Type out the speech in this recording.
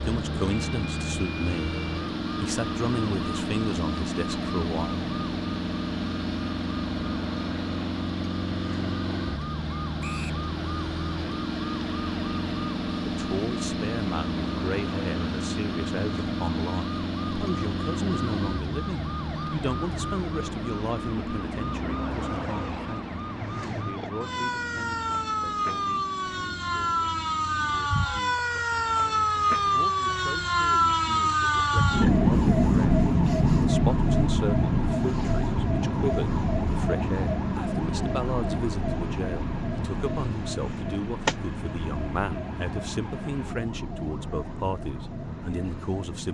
Too much coincidence to suit me. He sat drumming with his fingers on his desk for a while. The tall, spare man with grey hair and a serious outlook upon life. Suppose your cousin is no longer living. You don't want to spend the rest of your life in the penitentiary because you can't be found. The spot was encircled with fruit trees which quivered in the fresh air. After Mr. Ballard's visit to the jail, he took upon himself to do what he could for the young man, out of sympathy and friendship towards both parties, and in the cause of